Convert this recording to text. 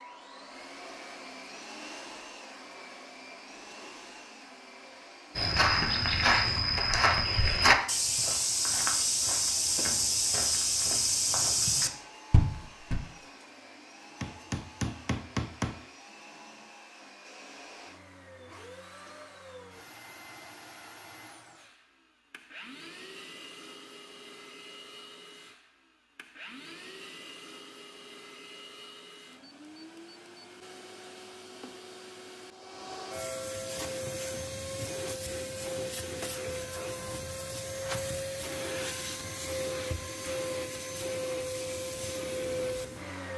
(no speech)